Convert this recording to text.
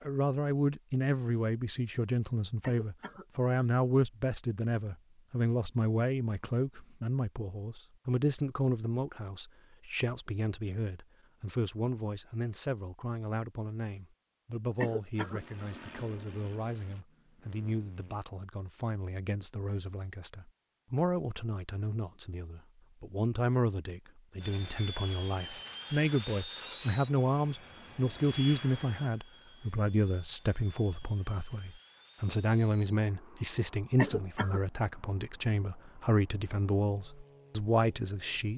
Rather I would in every way beseech your gentleness and favour, for I am now worse bested than ever, having lost my way, my cloak, and my poor horse." From a distant corner of the Moat House shouts began to be heard, and first one voice and then several crying aloud upon a name. But above all he had recognised the colours of Earl Risingham, and he knew that the battle had gone finally against the Rose of Lancaster. "Tomorrow or tonight, I know not," said the other, "but one time or other, Dick, they do intend upon your life." "Nay, good boy, I have no arms, nor skill to use them if I had," replied the other, stepping forth upon the pathway. And Sir Daniel and his men, desisting instantly from their attack upon Dick's chamber, hurried to defend the walls. As white as a sheet